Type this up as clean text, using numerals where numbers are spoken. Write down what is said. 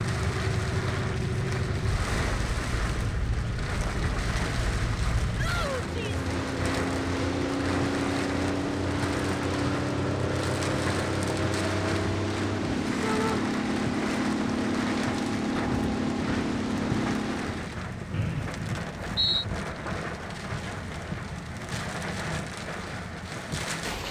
(no speech)